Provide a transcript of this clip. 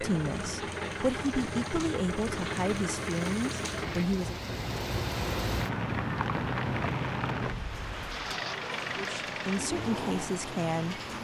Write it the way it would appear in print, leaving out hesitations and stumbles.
this, would he be equally able to hide his feelings when he was... Which in certain cases can